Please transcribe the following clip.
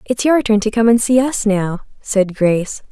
"It's your turn to come and see us now," said Grace.